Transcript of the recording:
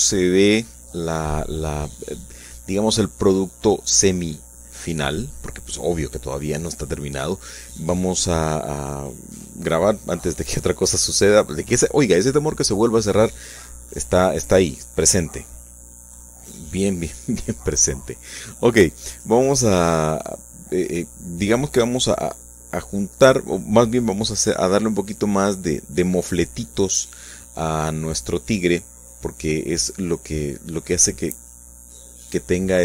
se ve digamos, el producto semifinal, porque pues obvio que todavía no está terminado. Vamos a grabar antes de que otra cosa suceda, de que ese temor que se vuelva a cerrar está ahí, presente. Bien presente. Ok, vamos digamos que vamos a juntar, o más bien vamos a darle un poquito más de mofletitos a nuestro tigre, porque es lo que hace que tenga